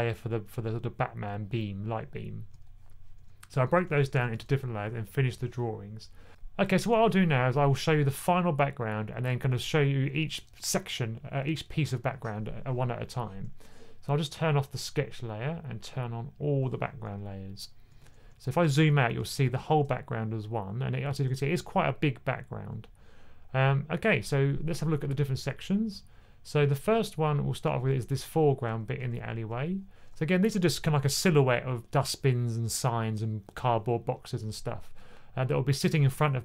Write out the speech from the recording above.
layer for the sort of Batman beam, light beam. So I broke those down into different layers and finished the drawings. Okay, so what I'll do now is I will show you the final background and then kind of show you each section, each piece of background one at a time. So I'll just turn off the sketch layer and turn on all the background layers. So if I zoom out, you'll see the whole background as one, and as you can see, it is quite a big background. Okay, so let's have a look at the different sections. So the first one we'll start with is this foreground bit in the alleyway. So again, these are just kind of like a silhouette of dustbins and signs and cardboard boxes and stuff that will be sitting in front of